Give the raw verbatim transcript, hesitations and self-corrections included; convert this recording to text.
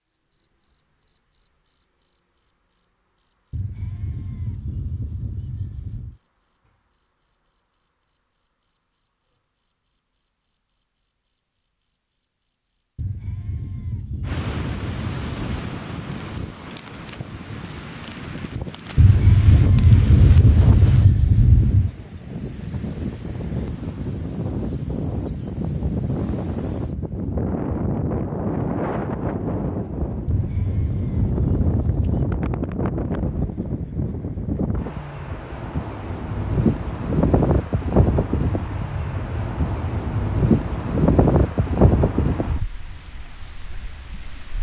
(no speech)